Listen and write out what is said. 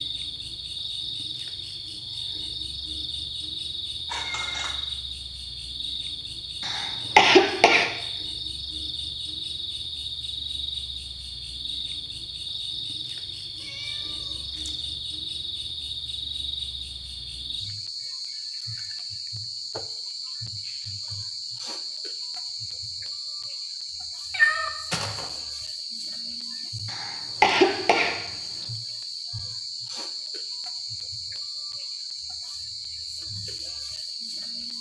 (no speech)